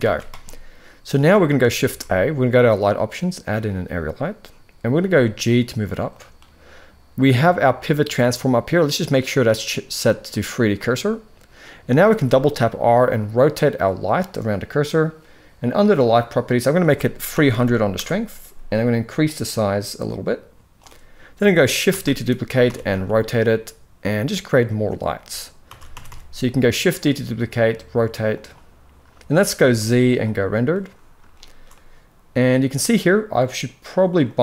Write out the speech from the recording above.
Go. So now we're going to go Shift A. We're going to go to our light options, add in an area light, and we're going to go G to move it up. We have our pivot transform up here. Let's just make sure that's set to 3D cursor. And now we can double tap R and rotate our light around the cursor. And under the light properties, I'm going to make it 300 on the strength, and I'm going to increase the size a little bit. Then I go Shift D to duplicate and rotate it, and just create more lights. So you can go Shift D to duplicate, rotate, and let's go Z and go rendered. And you can see here, I should probably